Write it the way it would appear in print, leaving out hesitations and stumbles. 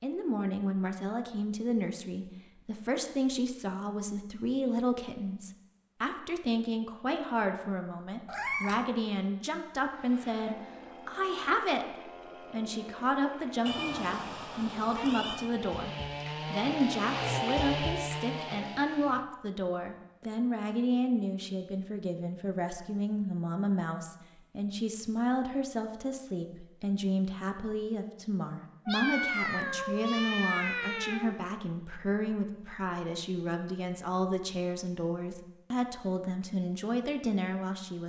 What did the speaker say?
In the morning when Marcella came to the nursery, the first thing she saw was the 3 little kittens. After thinking quite hard for a moment, Raggedy Ann jumped up and said, "I have it!" And she caught up the jumping Jack and held him up to the door. Then Jack slid up his stick and unlocked the door. Then Raggedy Ann knew she had been forgiven for rescuing the Mamma mouse, and she smiled herself to sleep and dreamed happily of tomorrow. Mamma Cat went trailing along, arching her back and purring with pride as she rubbed against all the chairs and doors. She had told them to enjoy their dinner while she was